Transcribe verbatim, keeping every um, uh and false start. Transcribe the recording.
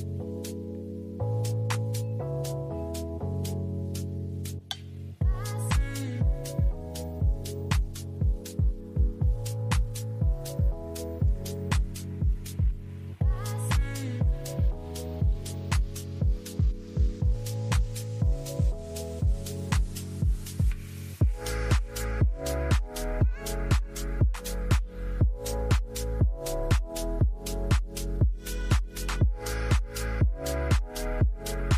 (no speech)